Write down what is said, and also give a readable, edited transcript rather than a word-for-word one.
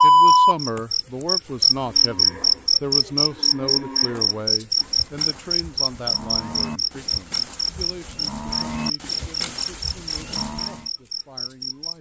It was summer, the work was not heavy, there was no snow to clear away, and the trains on that line were infrequent. Regulations would want me to get up 15 minutes with firing and lighting.